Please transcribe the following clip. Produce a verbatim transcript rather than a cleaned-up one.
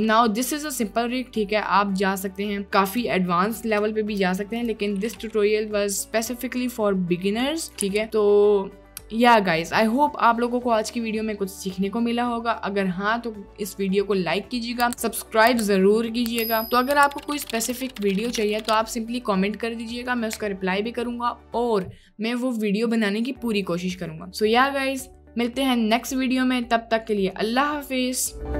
Now this is a simple rig, ठीक है, आप जा सकते हैं, काफी एडवांस लेवल पे भी जा सकते हैं, लेकिन this tutorial was specifically for beginners, ठीक है। तो या गाइज, आई होप आप लोगों को आज की वीडियो में कुछ सीखने को मिला होगा। अगर हाँ तो इस वीडियो को लाइक कीजिएगा, सब्सक्राइब जरूर कीजिएगा। तो अगर आपको कोई स्पेसिफिक वीडियो चाहिए तो आप सिंपली कमेंट कर दीजिएगा, मैं उसका रिप्लाई भी करूंगा और मैं वो वीडियो बनाने की पूरी कोशिश करूंगा। सो या गाइज, मिलते हैं नेक्स्ट वीडियो में, तब तक के लिए अल्लाह हाफिज।